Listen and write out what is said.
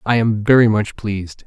I am very much pleased.